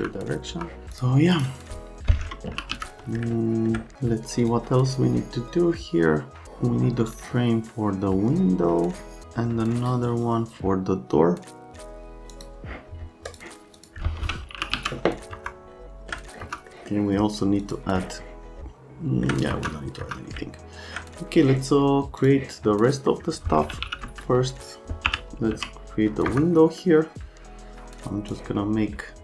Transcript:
direction. So yeah, let's see what else we need to do here. We need a frame for the window and another one for the door. And we also need to add, yeah, we don't need to add anything. Okay, let's create the rest of the stuff. First, let's create a window here. I'm just gonna make